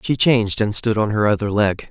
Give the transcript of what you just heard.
She changed and stood on her other leg.